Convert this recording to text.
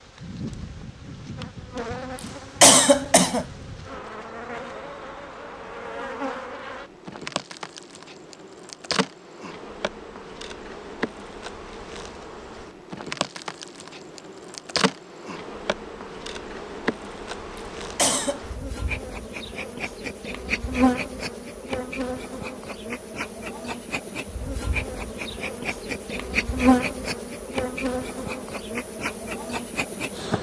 (no speech)